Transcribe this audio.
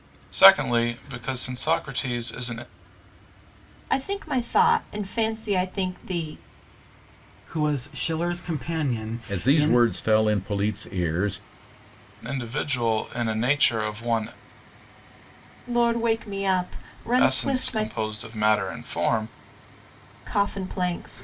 Secondly, because since Socrates is an... I think my thought, and fancy I think thee, who was Schiller's companion. As these words fell in Polite's ears, individual in a nature of one Lord, wake me up, run essence swift my composed of matter and form, coffin planks,